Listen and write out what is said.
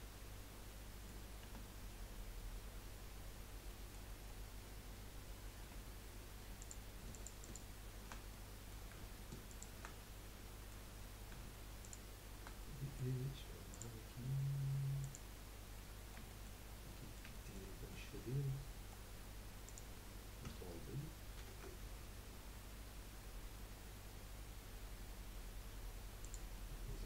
(no speech)